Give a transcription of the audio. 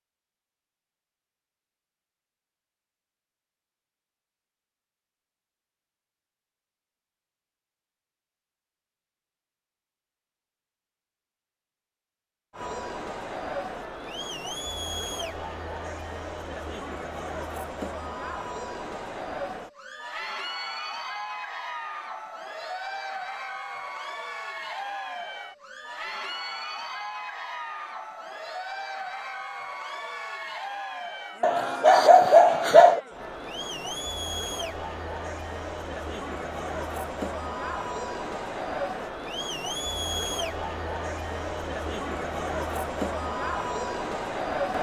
(no speech)